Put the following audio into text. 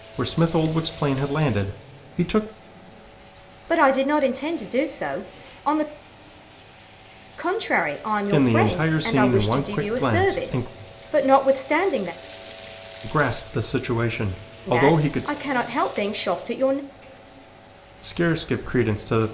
where Smith Oldwick's plane had landed. He took... But I did not intend to do so. On the contrary, I'm your friend, and I wish to do you a service. But notwithstanding that... grasped the situation. Although he could... I cannot help being shocked at your... Scarce give credence to the